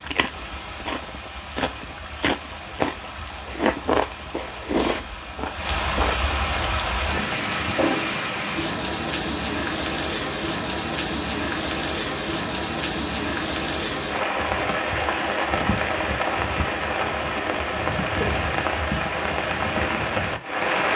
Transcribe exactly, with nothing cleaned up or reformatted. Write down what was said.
(no speech)